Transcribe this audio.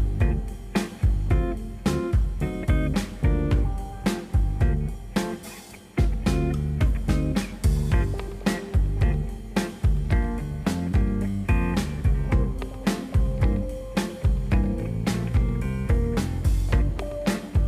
(no speech)